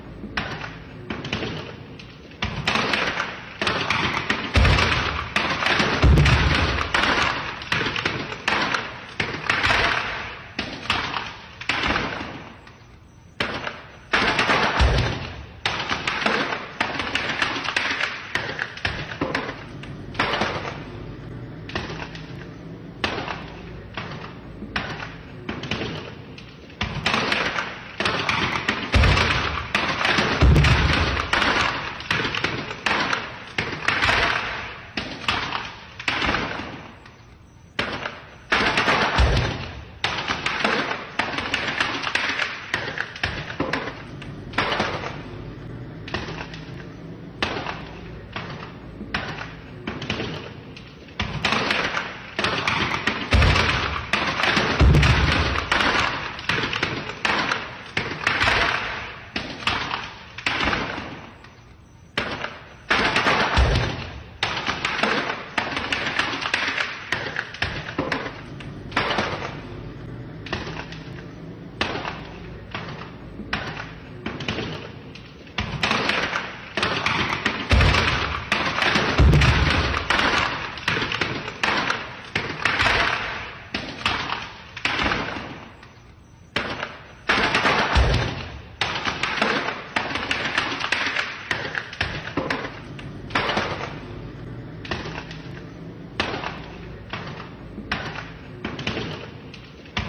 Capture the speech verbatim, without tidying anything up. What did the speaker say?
(no speech)